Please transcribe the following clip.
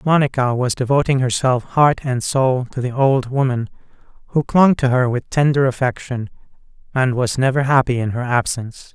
Monica was devoting herself heart and soul to the old woman, who clung to her with tender affection and was never happy in her absence.